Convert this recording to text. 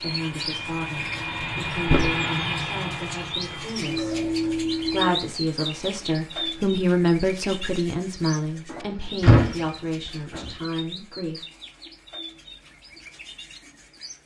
The hand of his father, became on his head that had been coolest. Glad to see his little sister, whom he remembered so pretty and smiling, and pained at the alteration of time, grief,